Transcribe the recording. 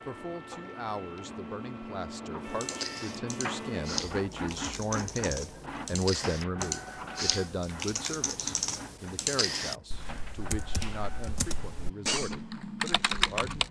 For full 2 hours, the burning plaster parched the tender skin of H's shorn head and was then removed. It had done good service in the carriage house, to which he not unfrequently resorted, but a few ardent